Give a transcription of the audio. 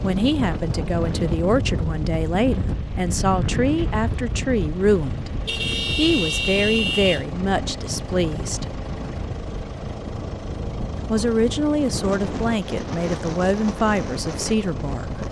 When he happened to go into the orchard one day later and saw tree after tree ruined, he was very, very much displeased. Was originally a sort of blanket made of the woven fibers of cedar bark.